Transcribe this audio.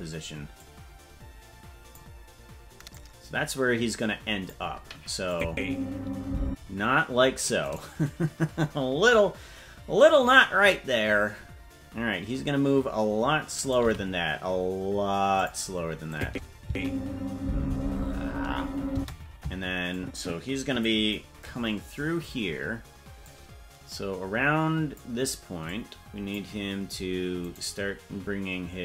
position. So that's where he's going to end up. So, not like so. a little not right there. Alright, he's going to move a lot slower than that. A lot slower than that. And then, so he's going to be coming through here. So around this point, we need him to start bringing his